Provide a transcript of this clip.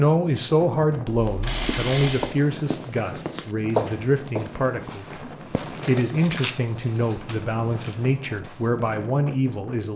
Snow is so hard blown that only the fiercest gusts raise the drifting particles. It is interesting to note the balance of nature, whereby one evil is